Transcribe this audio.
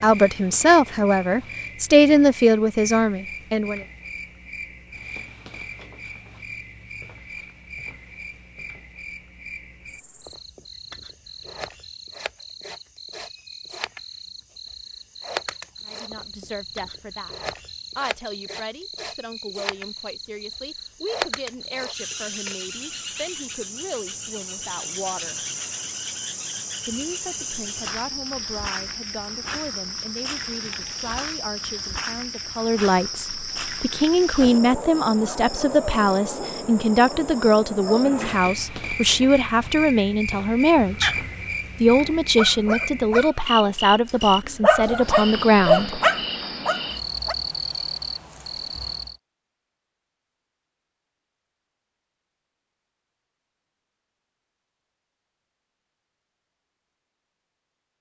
Albert himself, however, stayed in the field with his army, and when I did not deserve death for that. I tell you, Freddie, said Uncle William quite seriously, we could get an airship for him maybe, then he could really swim without water. The news that the prince had brought home a bride had gone before them, and they were greeted with flowery arches and crowns of colored lights. The king and queen met them on the steps of the palace and conducted the girl to the woman's house, where she would have to remain until her marriage. The old magician lifted the little palace out of the box and set it upon the ground.